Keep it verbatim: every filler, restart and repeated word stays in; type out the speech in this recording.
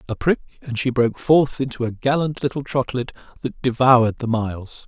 A prick, and she broke forth into a gallant little trotlet that devoured the miles.